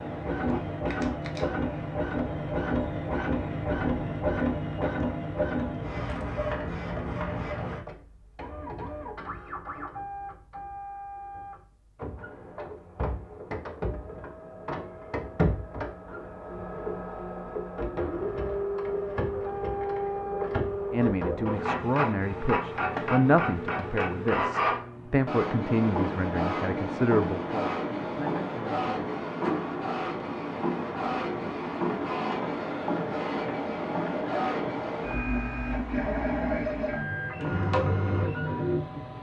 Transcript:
Animated to an extraordinary pitch, but nothing to compare with this. Pamphlet continued these renderings at a considerable cost.